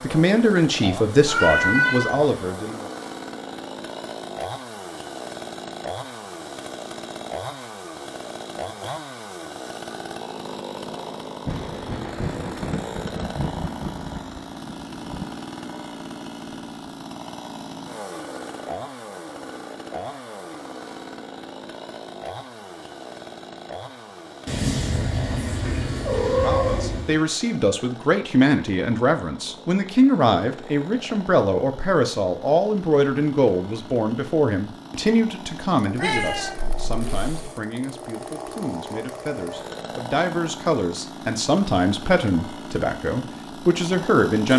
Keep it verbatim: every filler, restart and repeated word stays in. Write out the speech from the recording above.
The commander-in-chief of this squadron was Oliver de They received us with great humanity and reverence. When the king arrived, a rich umbrella or parasol, all embroidered in gold, was borne before him. He continued to come and visit us, sometimes bringing us beautiful plumes made of feathers, of divers colors, and sometimes petten, tobacco, which is a herb in general.